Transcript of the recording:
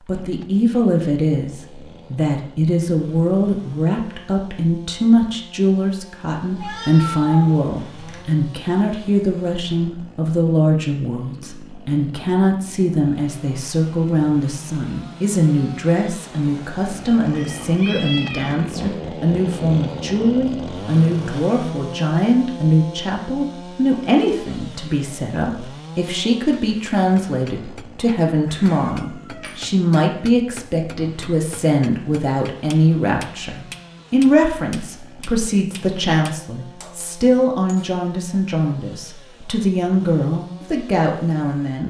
But the evil of it is that it is a world wrapped up in too much jeweler's cotton and fine wool, and cannot hear the rushing of the larger worlds, and cannot see them as they circle round the sun. Is a new dress, a new custom, a new singer, a new dancer, a new form of jewelry, a new dwarf or giant, a new chapel, a new anything to be set up? If she could be translated to heaven tomorrow, she might be expected to ascend without any rapture. In reference, proceeds the Chancellor, still on jaundice and jaundice, to the young girl, the gout now and then,